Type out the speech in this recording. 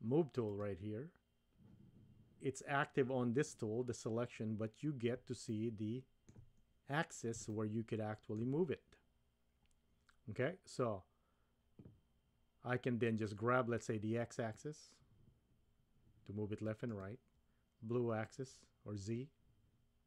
move tool right here. It's active on this tool, the selection, but you get to see the axis where you could actually move it. Okay, so I can then just grab, let's say, the x-axis to move it left and right, blue axis or Z